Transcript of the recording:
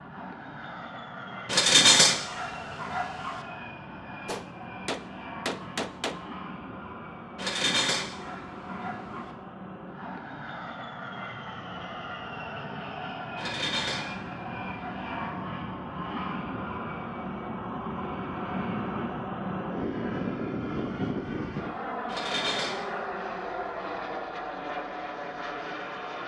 (no speech)